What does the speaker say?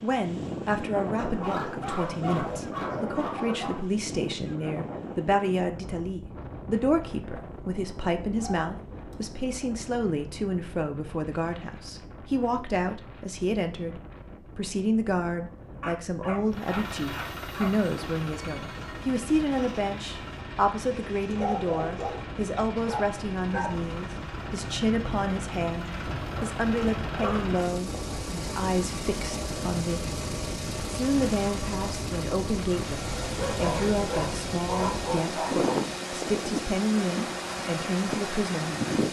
When, after a rapid walk of 20 minutes, Lecoq reached the police station near the Barrière d'Italie, the doorkeeper, with his pipe in his mouth, was pacing slowly to and fro before the guardhouse. He walked out as he had entered, preceding the guard like some old habitué who knows where he is going. He was seated on a bench opposite the grating of the door, his elbows resting on his knees, his chin upon his hand, his underlip hanging low, and his eyes fixed on me. Soon the van passed through an open gateway and drew up a small, damp court, dipped his pen in the ink, and turned to the prisoner.